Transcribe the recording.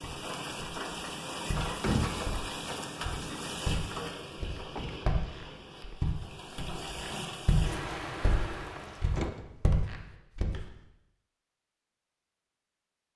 (no speech)